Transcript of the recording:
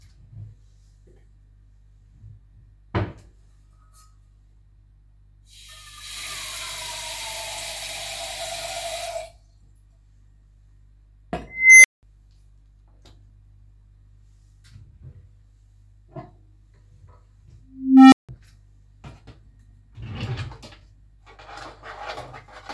(no speech)